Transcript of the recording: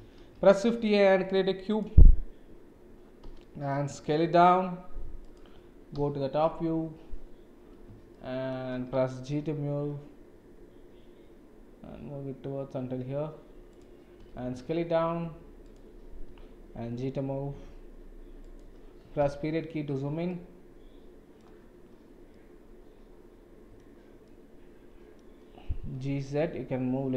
Press Shift A and create a cube and scale it down. Go to the top view and press G to move and move it towards until here, and scale it down and G to move. Press period key to zoom in. GZ, you can move